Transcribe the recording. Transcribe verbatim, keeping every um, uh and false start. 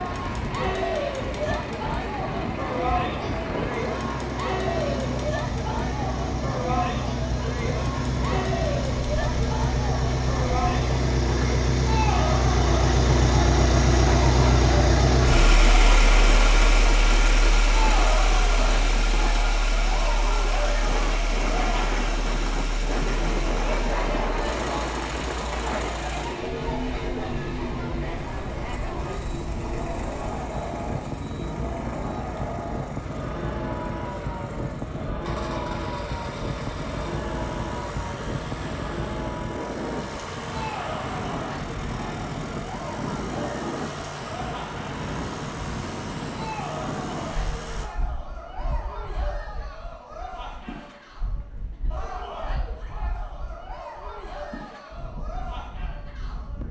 (no speech)